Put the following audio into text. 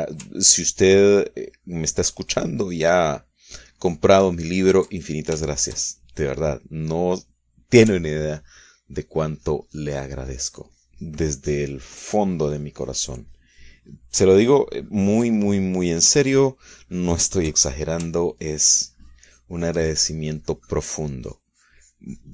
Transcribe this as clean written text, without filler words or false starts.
Si usted me está escuchando y ha comprado mi libro, infinitas gracias. De verdad, no tiene una idea de cuánto le agradezco. Desde el fondo de mi corazón. Se lo digo muy, muy, muy en serio. No estoy exagerando. Es un agradecimiento profundo.